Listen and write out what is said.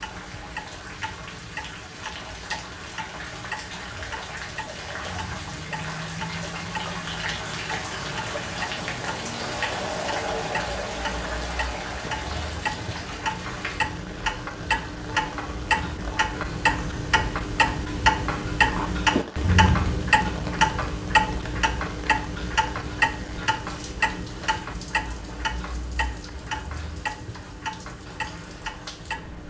(no speech)